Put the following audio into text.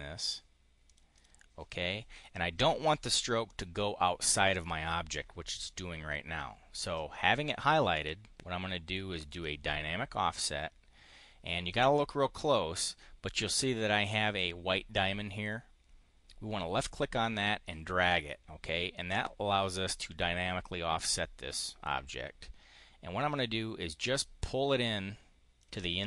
this. Okay, and I don't want the stroke to go outside of my object, which it's doing right now. So having it highlighted, what I'm going to do is do a dynamic offset, and you got to look real close, but you'll see that I have a white diamond here. We want to left click on that and drag it, okay, and that allows us to dynamically offset this object. And what I'm going to do is just pull it in to the